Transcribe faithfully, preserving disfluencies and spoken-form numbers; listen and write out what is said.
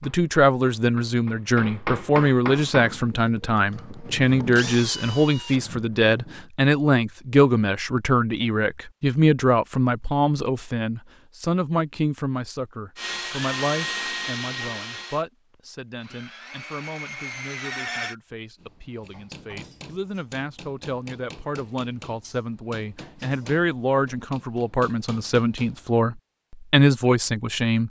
The two travelers then resume their journey, performing religious acts from time to time, chanting dirges and holding feasts for the dead, and at length Gilgamesh returned to Erech. "Give me a draught from thy palms, O Finn, son of my king, from my succor, for my life and my dwelling." "But," said Denton, and for a moment his miserably haggard face appealed against fate. He lived in a vast hotel near that part of London called Seventh Way, and had very large and comfortable apartments on the seventeenth floor. And his voice sank with shame.